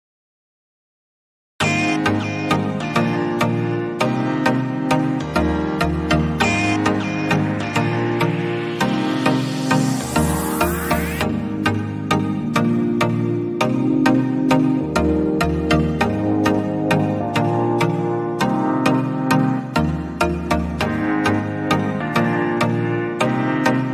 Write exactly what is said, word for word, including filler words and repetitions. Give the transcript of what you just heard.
(no speech)